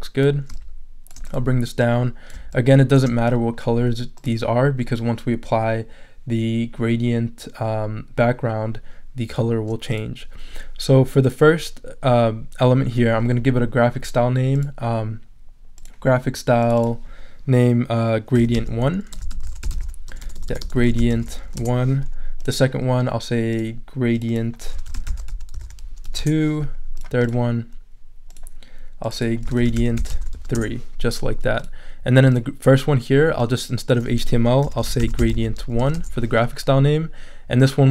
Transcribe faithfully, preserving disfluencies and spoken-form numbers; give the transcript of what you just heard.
Looks good. I'll bring this down. Again, it doesn't matter what colors these are, because once we apply the gradient um, background, the color will change. So for the first uh, element here, I'm going to give it a graphic style name. Um, graphic style name uh, gradient one. Yeah, gradient one. The second one, I'll say gradient two. Third one, I'll say gradient three, just like that. And then in the first one here, I'll just, instead of H T M L, I'll say gradient one for the graphic style name. And this one